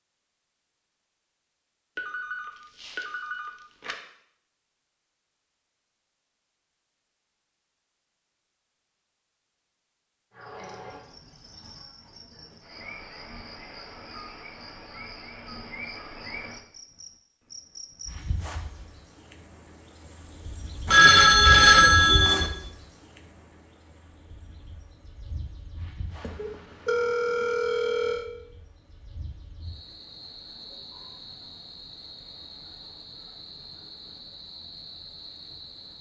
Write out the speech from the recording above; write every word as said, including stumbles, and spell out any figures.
(no speech)